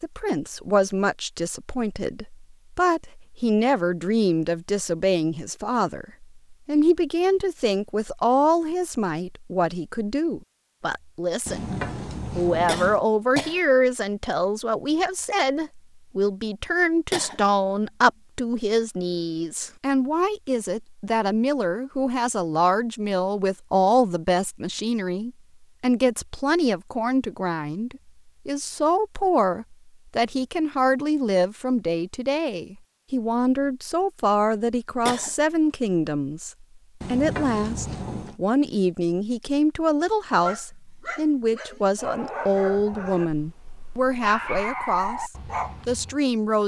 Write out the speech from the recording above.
The prince was much disappointed, but he never dreamed of disobeying his father, and he began to think with all his might what he could do. "But listen, whoever overhears and tells what we have said will be turned to stone up to his knees." And why is it that a miller who has a large mill with all the best machinery and gets plenty of corn to grind is so poor that he can hardly live from day to day? He wandered so far that he crossed 7 kingdoms, and at last, one evening, he came to a little house in which was an old woman. We're halfway across. The stream rose